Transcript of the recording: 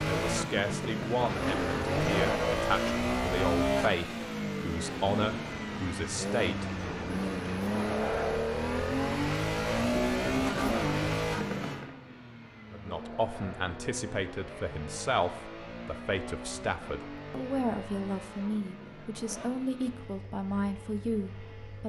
there was scarcely one eminent peer attached to the old faith, whose honour, whose estate, had not often anticipated for himself the fate of Stafford. Aware of your love for me, which is only equalled by mine for you,